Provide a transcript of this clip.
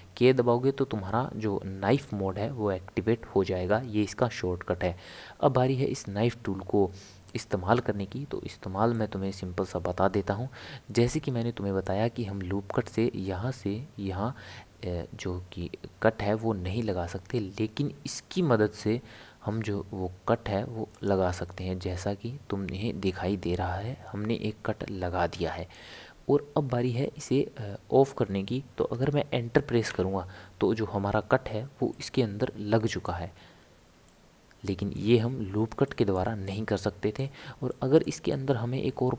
K दबाओगे तो तुम्हारा जो नाइफ मोड है वो एक्टिवेट हो जाएगा। ये इसका शॉर्टकट है। अब बारी है इस नाइफ टूल को इस्तेमाल करने की। तो इस्तेमाल मैं तुम्हें सिंपल सा बता देता हूँ। जैसे कि मैंने तुम्हें बताया कि हम लूप कट से यहाँ जो कि कट है वो नहीं लगा सकते, लेकिन इसकी मदद से हम जो वो कट है वो लगा सकते हैं। जैसा कि तुम्हें दिखाई दे रहा है, हमने एक कट लगा दिया है। और अब बारी है इसे ऑफ़ करने की। तो अगर मैं एंटर प्रेस करूँगा तो जो हमारा कट है वो इसके अंदर लग चुका है, लेकिन ये हम लूप कट के द्वारा नहीं कर सकते थे। और अगर इसके अंदर हमें एक और